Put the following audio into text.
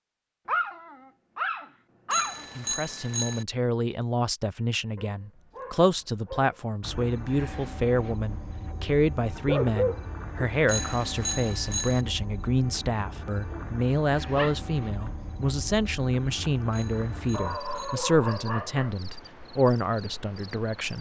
and pressed him momentarily and lost definition again. Close to the platform swayed a beautiful, fair woman, carried by 3 men, her hair across her face and brandishing a green staff. Her, male as well as female, was essentially a machine minder and feeder, a servant and attendant, or an artist under direction.